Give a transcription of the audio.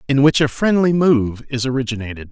in which a friendly move is originated.